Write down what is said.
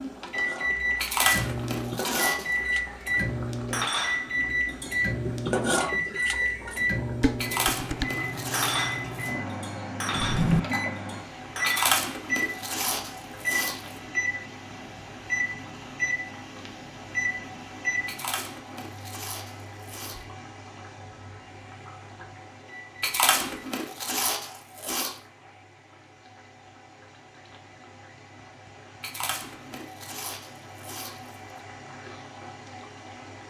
(no speech)